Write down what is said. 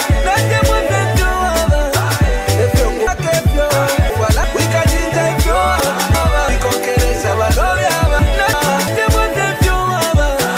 (no speech)